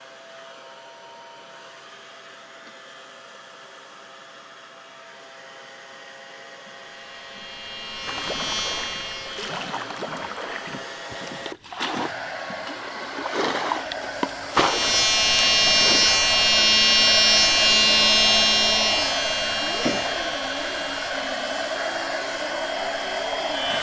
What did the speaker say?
(no speech)